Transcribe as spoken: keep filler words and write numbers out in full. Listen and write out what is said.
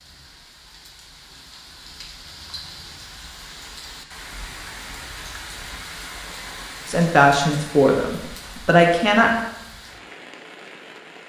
And fashions for them, but I cannot